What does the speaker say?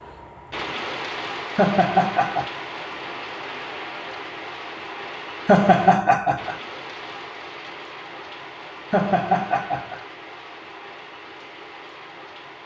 (no speech)